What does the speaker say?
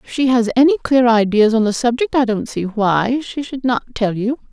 If she has any clear ideas on the subject, I don't see why she should not tell you.